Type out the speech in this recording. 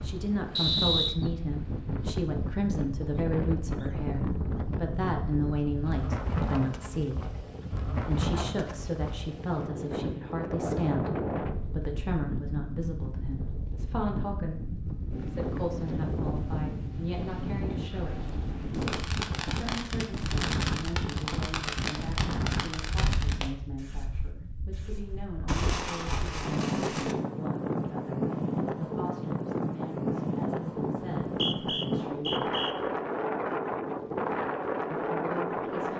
She did not come forward to meet him. She went crimson to the very roots of her hair, but that in the waning light he could not see. And she shook so that she felt as if she could hardly stand, but the tremor was not visible to him. "It's Father Falcon," said Coulson, half mollified, and yet not caring to show it. Certain circumstances and mentally led him to transact between Fosters and his manufacturer, which could be known only to those who were in the blood with each other. For Fosters, the man was, as has been said, a perfect stranger. With a low, peaceful